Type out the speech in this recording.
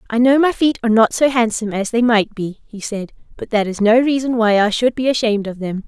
"I know my feet are not so handsome as they might be," he said, "but that is no reason why I should be ashamed of them.